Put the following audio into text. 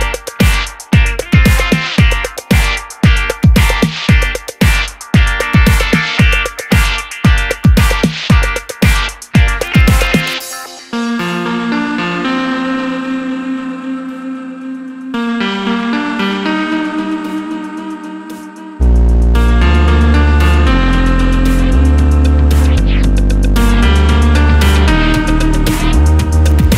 (no speech)